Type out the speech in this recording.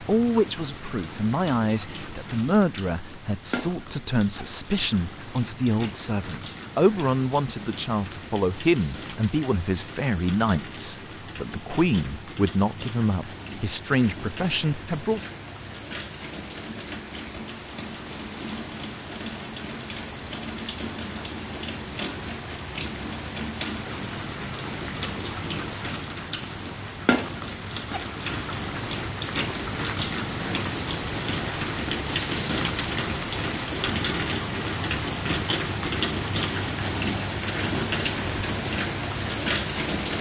all which was proof in my eyes that the murderer had sought to turn suspicion onto the old servant. Oberon wanted the child to follow him and be one of his fairy knights, but the queen would not give him up. His strange profession had brought